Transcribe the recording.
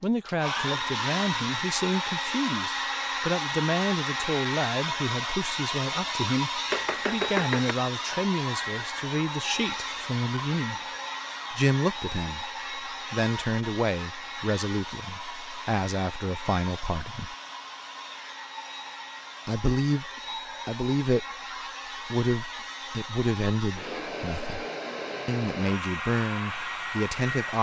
When the crowd collected round him he seemed confused, but at the demand of the tall lad who had pushed his way up to him, he began in a rather tremulous voice to read the sheet from the beginning. Jim looked at him, then turned away resolutely, as after a final parting. I believe it would have ended nothing. That made you burn. The attentive